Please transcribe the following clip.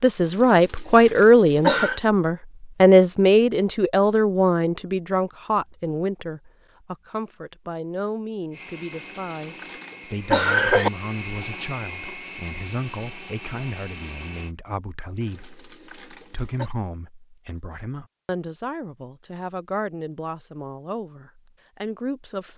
This is ripe quite early in September, and is made into elder wine to be drunk hot in winter, a comfort by no means to be despised. They died when Muhammad was a child, and his uncle, a kind-hearted man named Abu Talib, took him home and brought him up. Undesirable to have a garden in blossom all over, and groups of